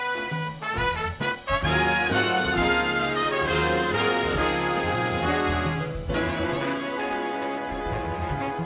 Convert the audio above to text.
(no speech)